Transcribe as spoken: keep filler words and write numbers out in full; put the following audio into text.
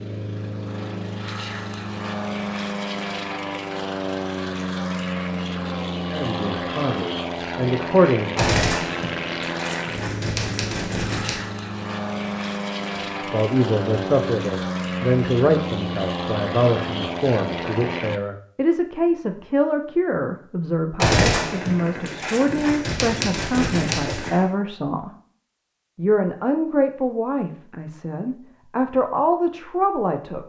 I'm recording. While evils are sufferable, then to right themselves by abolishing the forms to which they are. It is a case of kill or cure, observed Pilate, with the most extraordinary expression of countenance I ever saw. You're an ungrateful wife, I said, after all the trouble I took